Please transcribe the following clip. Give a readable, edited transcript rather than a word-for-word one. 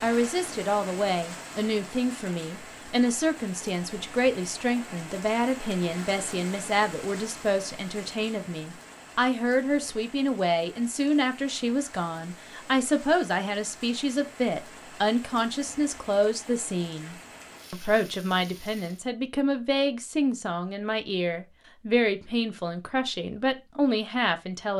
I resisted all the way, a new thing for me, and a circumstance which greatly strengthened the bad opinion Bessie and Miss Abbott were disposed to entertain of me. I heard her sweeping away, and soon after she was gone, I suppose I had a species of fit. Unconsciousness closed the scene. The approach of my dependents had become a vague sing-song in my ear, very painful and crushing, but only half intelligible.